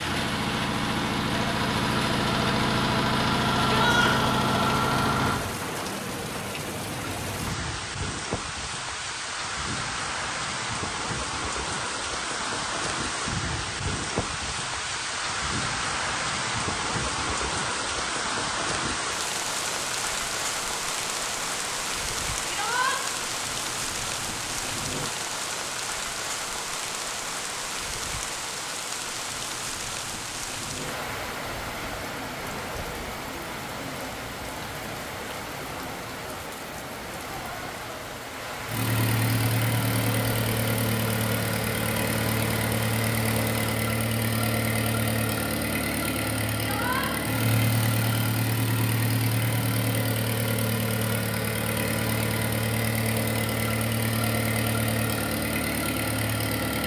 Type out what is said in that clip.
(no speech)